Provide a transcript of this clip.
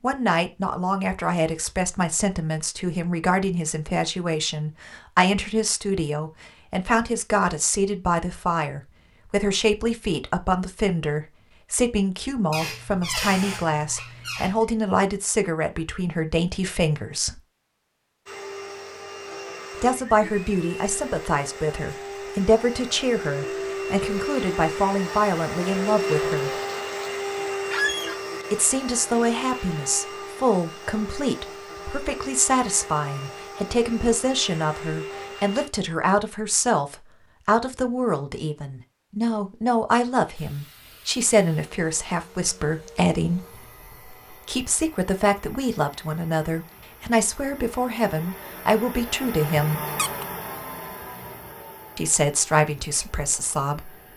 One night, not long after I had expressed my sentiments to him regarding his infatuation, I entered his studio and found his goddess seated by the fire, with her shapely feet up on the fender, sipping Kümmel from a tiny glass and holding a lighted cigarette between her dainty fingers. Dazzled by her beauty, I sympathized with her, endeavored to cheer her, and concluded by falling violently in love with her. It seemed as though a happiness, full, complete, perfectly satisfying, had taken possession of her and lifted her out of herself, out of the world even. "No, I love him," she said in a fierce half-whisper, adding, "Keep secret the fact that we loved one another, and I swear before heaven I will be true to him," she said, striving to suppress a sob.